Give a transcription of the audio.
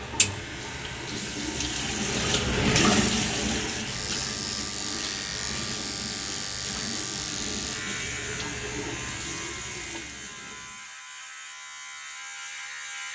(no speech)